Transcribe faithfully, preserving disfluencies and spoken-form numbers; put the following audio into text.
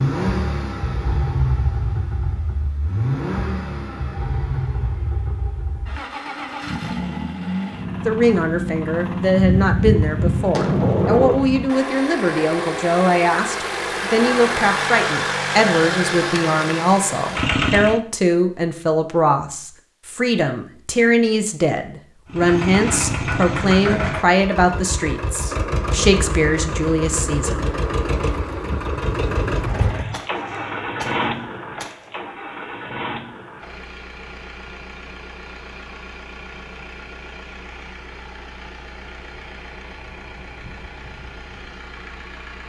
The ring on her finger that had not been there before. "And what will you do with your liberty, Uncle Joe?" I asked. Then he looked half frightened. Edward was with the army also. Harold, too, and Philip Ross. "Freedom! Tyranny is dead. Run hence, proclaim, cry it about the streets." Shakespeare's Julius Caesar.